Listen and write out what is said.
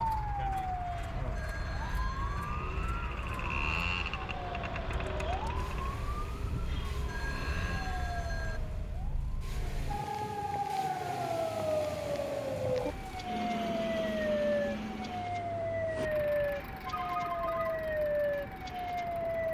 (no speech)